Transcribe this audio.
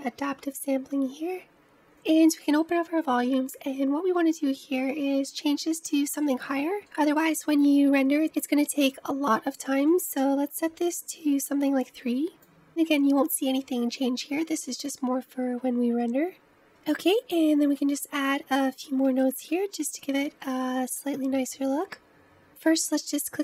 adaptive sampling here. And we can open up our volumes, and what we want to do here is change this to something higher. Otherwise, when you render it, it's going to take a lot of time. So let's set this to something like 3. Again, you won't see anything change here. This is just more for when we render. Okay, and then we can just add a few more nodes here just to give it a slightly nicer look. First, let's just click